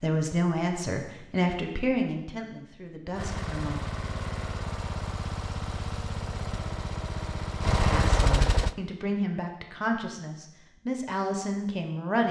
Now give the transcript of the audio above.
There was no answer, and after peering intently through the dust for a moment, to bring him back to consciousness, Miss Allison came running